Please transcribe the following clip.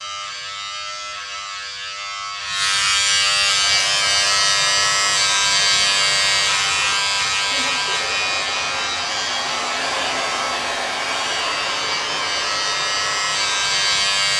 (no speech)